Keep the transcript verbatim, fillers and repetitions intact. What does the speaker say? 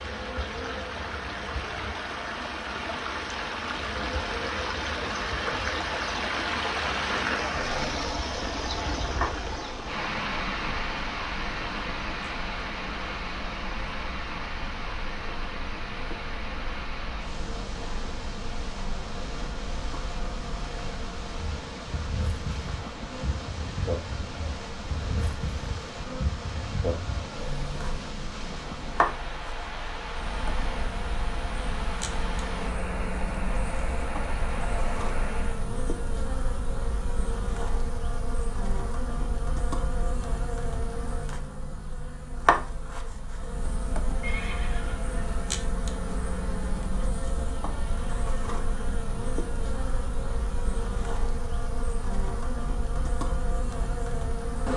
(no speech)